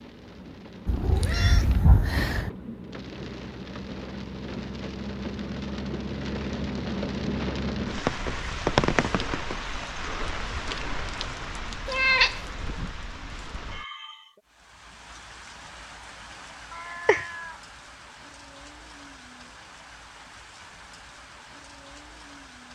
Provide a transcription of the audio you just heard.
(no speech)